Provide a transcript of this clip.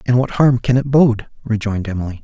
"And what harm can it bode?" rejoined Emily.